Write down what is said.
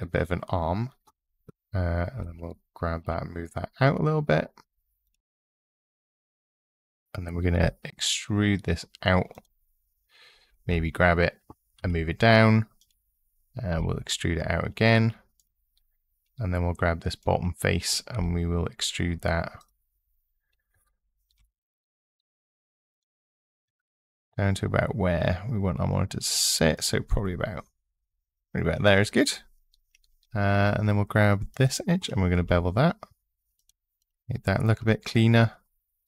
a bit of an arm. And then we'll grab that and move that out a little bit. And then we're going to extrude this out. Maybe grab it and move it down. And we'll extrude it out again. And then we'll grab this bottom face and we will extrude that down to about where we want our monitor to sit. So probably about there is good. And then we'll grab this edge and we're going to bevel that. Make that look a bit cleaner.